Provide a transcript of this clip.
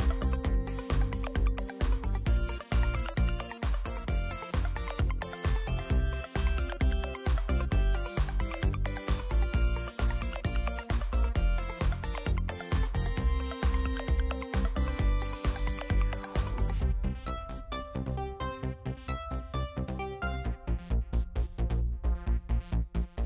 (no speech)